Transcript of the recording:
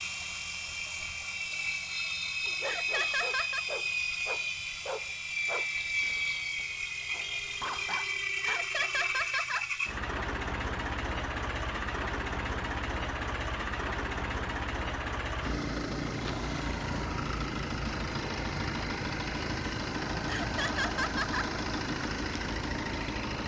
(no speech)